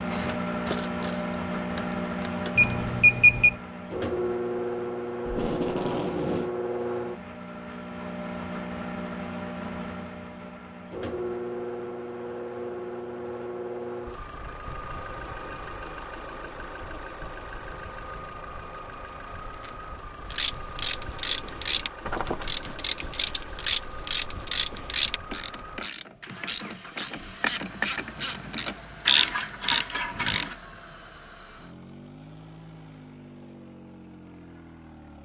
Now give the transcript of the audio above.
(no speech)